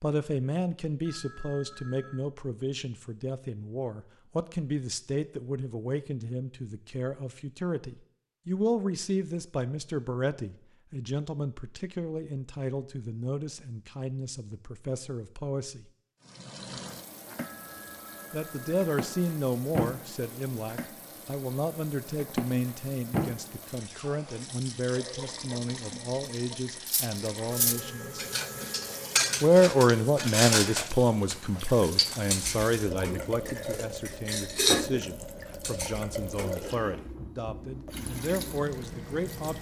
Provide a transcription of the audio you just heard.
But if a man can be supposed to make no provision for death in war, what can be the state that would have awakened him to the care of futurity? You will receive this by Mr. Baretti, a gentleman particularly entitled to the notice and kindness of the professor of poesy. That the dead are seen no more, said Imlac, I will not undertake to maintain against the concurrent and unvaried testimony of all ages and of all nations. Where or in what manner this poem was composed, I am sorry that I neglected to ascertain with precision from Johnson's own authority. Adopted, and therefore it was the great object